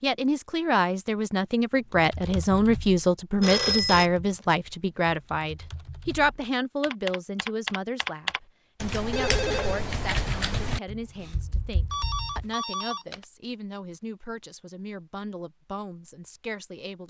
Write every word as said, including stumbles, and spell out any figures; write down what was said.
Yet in his clear eyes there was nothing of regret at his own refusal to permit the desire of his life to be gratified. He dropped the handful of bills into his mother's lap, and going out to the porch, sat down with his head in his hands to think. Nothing of this, even though his new purchase was a mere bundle of bones and scarcely able to